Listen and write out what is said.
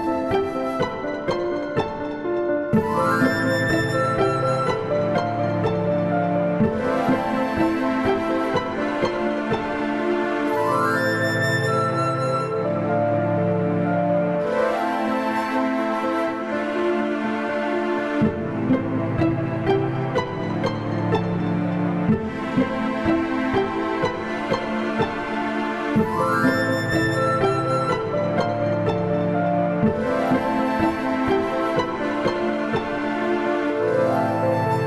(no speech)